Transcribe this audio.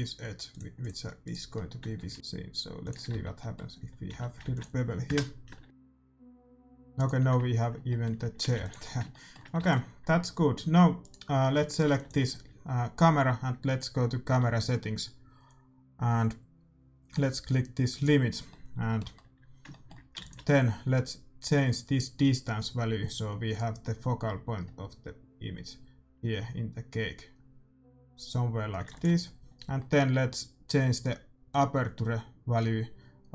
this edge, which is going to be this scene. So let's see what happens if we have a little bevel here. Okay, now we have even the chair. Okay, that's good. Now let's select this camera and let's go to camera settings and let's click this limit, and then let's change this distance value so we have the focal point of the image here in the cake, somewhere like this. And then let's change the aperture value